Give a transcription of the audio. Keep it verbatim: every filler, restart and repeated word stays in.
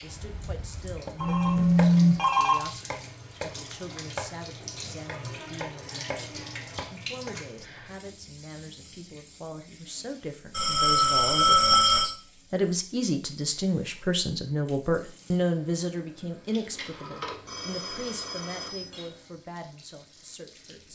They stood quite still and looked at him with mingled curiosity, like the children of savages examining the being of nature. In former days the habits and manners of people of quality were so different from those of all other classes, that it was easy to distinguish persons of noble birth. The unknown visitor became inexplicable, and the priest from that day forth forbade himself to search for its